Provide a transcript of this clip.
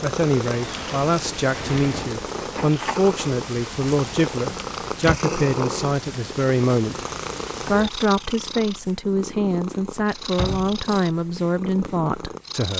At any rate, I'll ask Jack to meet you." Unfortunately for Lord Giblet, Jack appeared in sight at this very moment. Garth dropped his face into his hands and sat for a long time absorbed in thought. To her.